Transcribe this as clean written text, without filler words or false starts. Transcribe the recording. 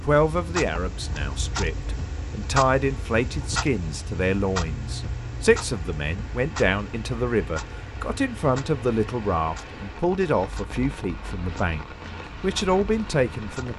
12 of the Arabs now stripped and tied inflated skins to their loins. 6 of the men went down into the river, got in front of the little raft and pulled it off a few feet from the bank, which had all been taken from the